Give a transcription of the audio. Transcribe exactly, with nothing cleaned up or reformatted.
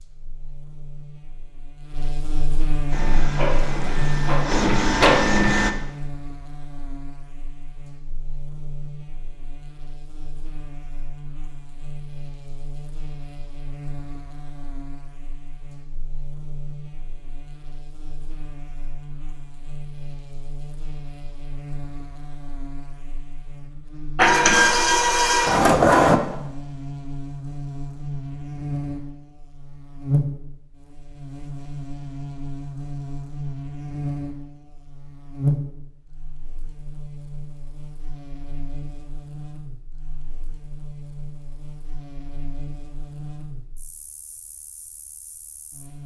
(no speech)